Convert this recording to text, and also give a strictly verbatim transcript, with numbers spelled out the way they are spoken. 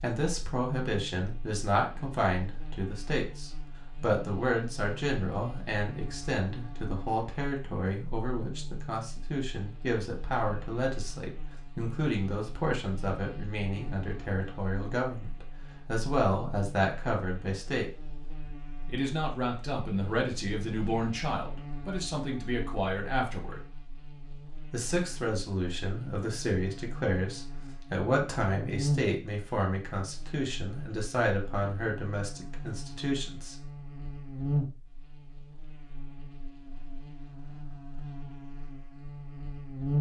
And this prohibition is not confined to the states, but the words are general and extend to the whole territory over which the Constitution gives it power to legislate, including those portions of it remaining under territorial government, as well as that covered by state. It is not wrapped up in the heredity of the newborn child, but is something to be acquired afterward. The sixth resolution of the series declares at what time a state may form a constitution and decide upon her domestic institutions.